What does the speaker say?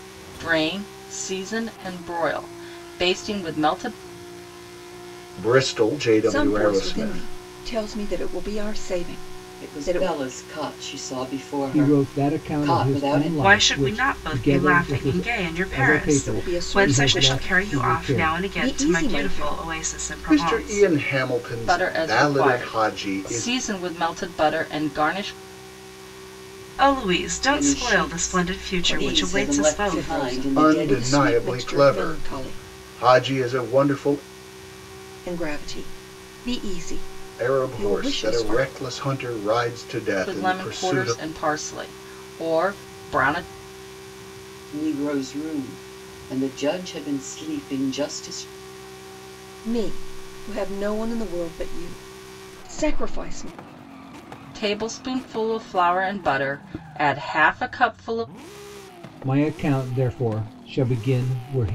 Drain, season, and broil, basting with melted... Bristol, J.W. Aerosmith. Tells me that it will be our saving. It was Bella's cot she saw before her. He wrote that account of his own life. Why should we not both be laughing and gay in your Paris, whence I shall carry you off now and again to my beautiful oasis in Provence? Mr. Ian Hamilton's Ballad of Hadji is seasoned with melted butter and garnished. Oh, Louise, don't spoil the splendid future which awaits us both. Undeniably clever. Hadji is a wonderful... And gravity. Be easy. Arab horse that a reckless hunter rides to death with lemon quarters and parsley, or brown Negro's room, and the judge had been sleeping just as... Me, who have no one in the world but you. Sacrifice me. Tablespoonful of flour and butter, add half a cupful of... My account, therefore, shall begin where